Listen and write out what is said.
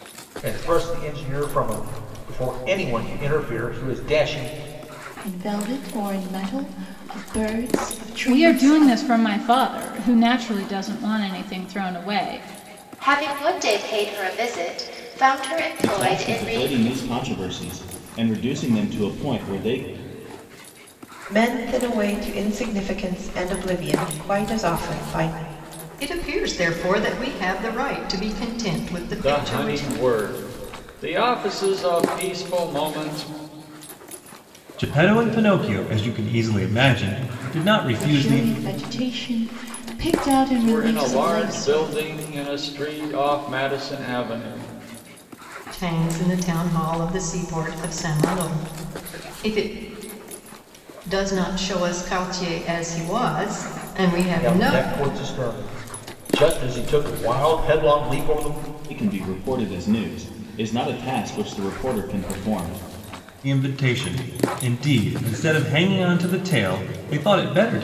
and thrust the engineer from him before anyone can interfere through his dashing. In velvet or in metal, of birds, of trees. We are doing this for my father, who naturally doesn't want anything thrown away. Having one day paid her a visit, found her employed in avoiding these controversies and reducing them to a point where they... Men thin away to insignificance and oblivion quite as often find... It appears, therefore, that we have the right to be content with the honeyed word. The offices of peaceful moments. Geppetto and Pinocchio, as you can easily imagine, did not refuse the vegetation picked out and released. We're in a large building in a street off Madison Avenue. Tangs in the town hall of the seaport of Saint-Malo. If it does not show us Cartier as he was, and we have no... Back towards the stern. Just as he took a wild, headlong leap over the... It can be reported as news. It is not a task which the reporter can perform. The invitation. Indeed, instead of hanging on to the tail, they thought it better